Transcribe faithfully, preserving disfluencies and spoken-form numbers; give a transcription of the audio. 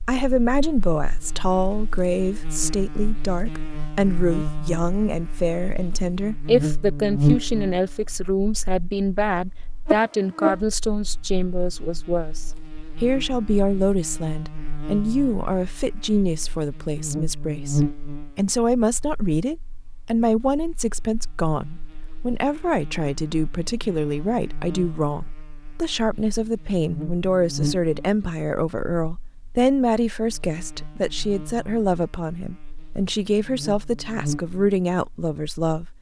I have imagined Boaz tall, grave, stately, dark, and Ruth young and fair and tender. If the confusion in Elphic's rooms had been bad, that in Cardlestone's chambers was worse. Here shall be our lotus land, and you are a fit genius for the place, Miss Brace. And so I must not read it? And my one and sixpence gone. Whenever I try to do particularly right, I do wrong. The sharpness of the pain when Doris asserted empire over Earl. Then Mattie first guessed that she had set her love upon him, and she gave herself the task of rooting out lover's love.